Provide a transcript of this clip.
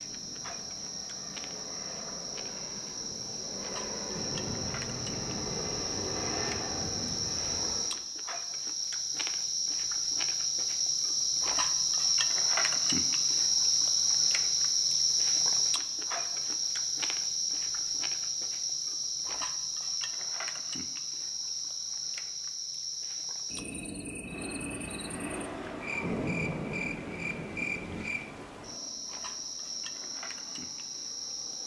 (no speech)